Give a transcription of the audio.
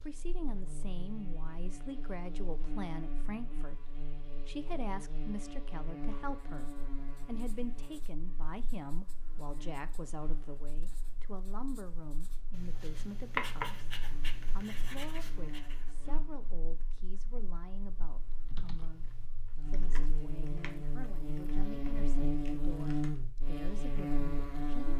Proceeding on the same wisely gradual plan at Frankfurt, she had asked Mr. Keller to help her, and had been taken by him, while Jack was out of the way, to a lumber room in the basement of the house, on the floor of which several old keys were lying about. "Humbug," said Mrs. Wagner in her language on the inner side of the door. "There's a good one,